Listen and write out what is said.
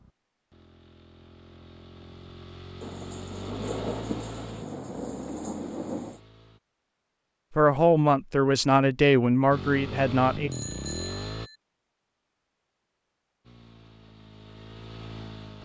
For a whole month there was not a day when Marguerite had not eaten.